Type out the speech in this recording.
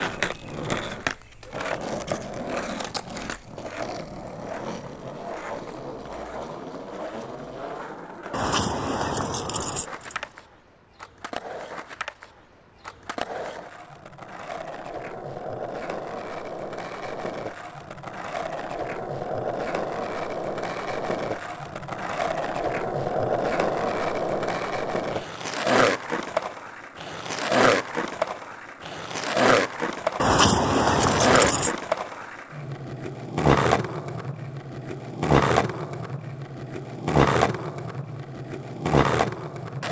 (no speech)